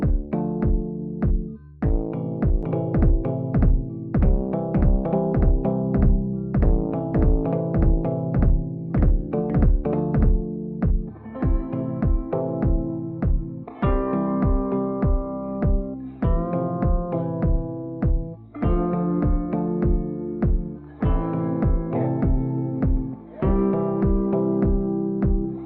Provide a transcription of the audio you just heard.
(no speech)